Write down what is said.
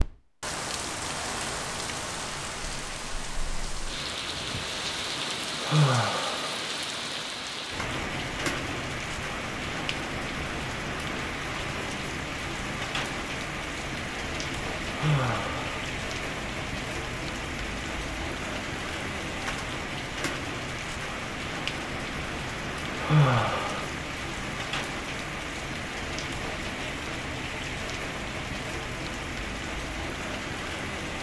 (no speech)